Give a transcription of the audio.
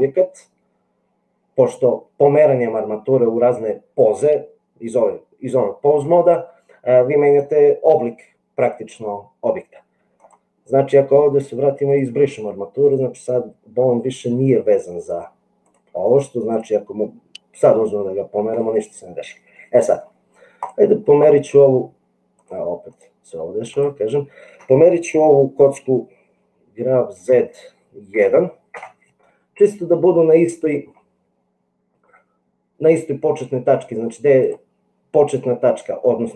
objekat, pošto pomeranjem armature u razne poze, iz onog pose moda, vi menjate oblik praktično objekta. Znači, ako ovde se vratimo i izbrišemo armaturu, znači sad bone više nije vezan za ovo, što znači ako mu sad uzmemo da ga pomeramo, ništa se ne dešava. Sad, ajde pomerit ću ovu, opet se ovo dešava, kažem, pomerit ću ovu kocku graf Z1, čisto da budu na istoj početnoj tački, znači gde je početna tačka, odnosno